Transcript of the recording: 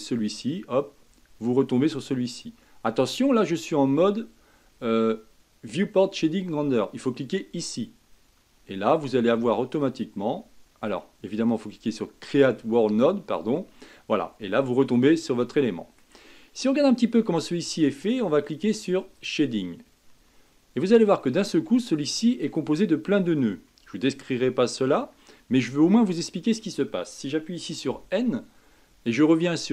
celui-ci, hop, vous retombez sur celui-ci. Attention, là je suis en mode Viewport Shading Render. Il faut cliquer ici. Et là, vous allez avoir automatiquement, alors évidemment, il faut cliquer sur Create World Node, pardon. Voilà, et là vous retombez sur votre élément. Si on regarde un petit peu comment celui-ci est fait, on va cliquer sur Shading. Et vous allez voir que d'un seul coup, celui-ci est composé de plein de nœuds. Je ne vous décrirai pas cela, mais je veux au moins vous expliquer ce qui se passe. Si j'appuie ici sur N, et je reviens sur